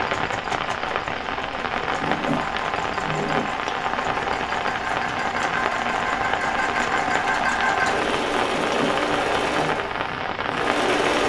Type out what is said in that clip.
(no speech)